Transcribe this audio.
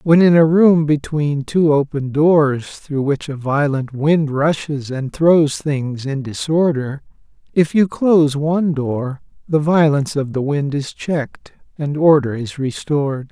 When in a room between two open doors through which a violent wind rushes and throws things in disorder, if you close one door, the violence of the wind is checked, and order is restored.